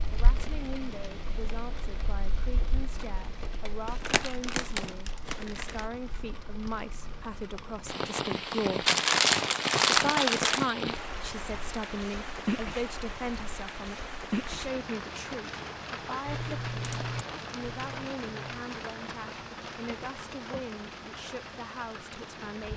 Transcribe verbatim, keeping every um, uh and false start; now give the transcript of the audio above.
The rattling window was answered by a creaking stair, a raft of Joneses new, and the scurrying feet of mice pattered across the distant floor. "If I was kind," she said stubbornly, as though to defend herself from it, "it showed me the truth. If I afflicted her," and without warning the candle went out in a gust of wind which shook the house to its foundations.